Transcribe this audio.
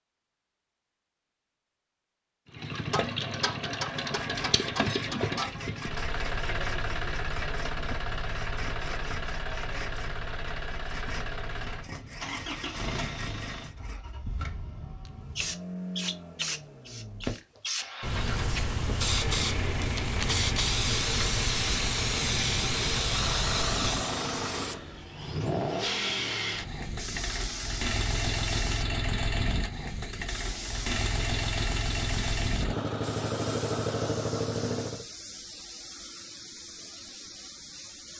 (no speech)